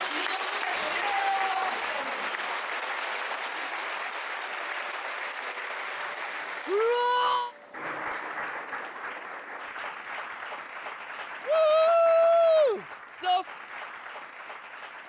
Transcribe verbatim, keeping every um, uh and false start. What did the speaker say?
(no speech)